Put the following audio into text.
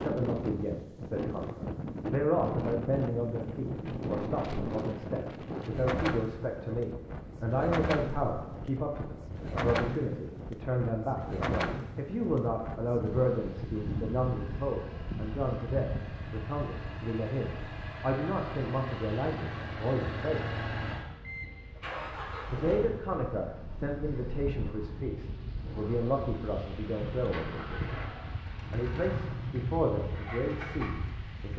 Not yet, said Conrad. Thereafter no bending of their feet, or stopping of their step, without due respect to me, and I am without power to keep up to them, or opportunity to turn them back this way. If you will not allow the Verdun scheme benumbly proposed and done today with Congress to be let in, I do not think much of your language or your faith. The day that Connachar sends an invitation to his feast will be unlucky for us if we don't go, and he placed before them a great sea